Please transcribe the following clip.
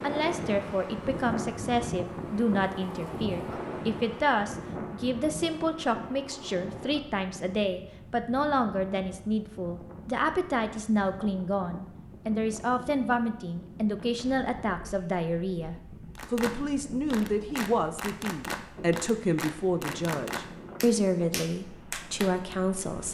Unless, therefore, it becomes excessive, do not interfere. If it does, give the simple chalk mixture 3 times a day, but no longer than is needful. The appetite is now clean gone, and there is often vomiting and occasional attacks of diarrhea. For the police knew that he was the thief and took him before the judge. Reservedly, to our counsels,